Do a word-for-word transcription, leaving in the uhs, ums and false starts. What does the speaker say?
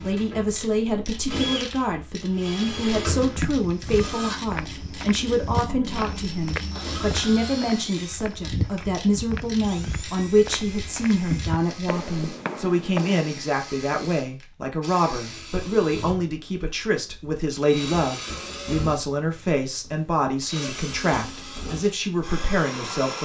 Lady Eversleigh had a particular regard for the man who had so true and faithful a heart, and she would often talk to him; but she never mentioned the subject of that miserable night on which he had seen her down at Wapping. So he came in exactly that way, like a robber, but really only to keep a tryst with his lady love. Every muscle in her face and body seemed to contract, as if she were preparing herself for